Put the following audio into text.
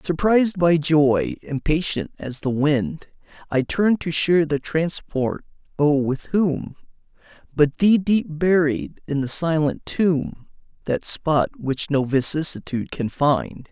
Surprised by joy, impatient as the wind, I turned to share the transport, oh, with whom? But thee deep buried in the silent tomb, that spot which no vicissitude can find,